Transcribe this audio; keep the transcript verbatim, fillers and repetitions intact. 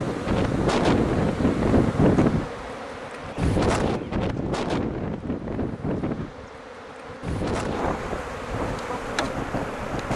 (no speech)